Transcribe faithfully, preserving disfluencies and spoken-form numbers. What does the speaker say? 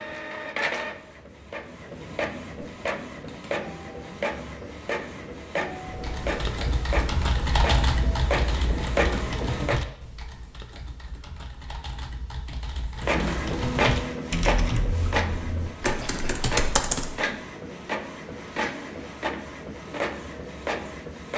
(no speech)